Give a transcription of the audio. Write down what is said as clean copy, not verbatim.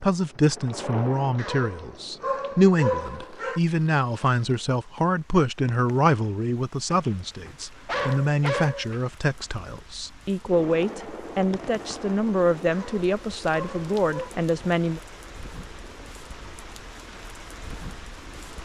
of distance from raw materials. New England, even now, finds herself hard pushed in her rivalry with the southern states in the manufacture of textiles. Equal weight and attach the number of them to the upper side of a board, and as many